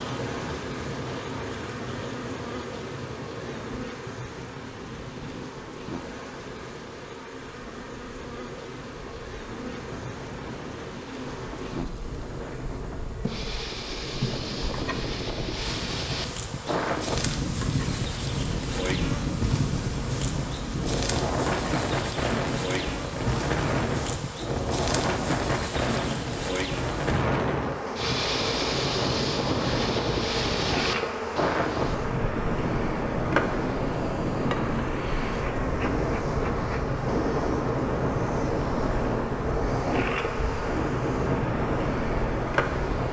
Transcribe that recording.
(no speech)